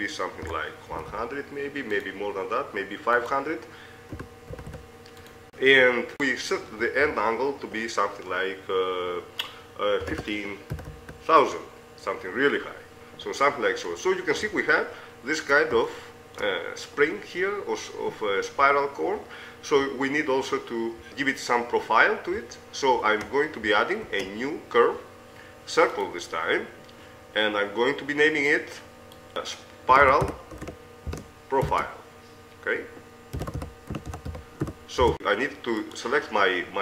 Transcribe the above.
something like 100, maybe more than that, maybe 500. And we set the end angle to be something like 15,000, something really high. So something like so. So you can see we have this kind of spring here of a spiral core. So we need also to give it some profile to it. So I'm going to be adding a new curve, circle this time, and I'm going to be naming it spiral profile. Okay. So I need to select my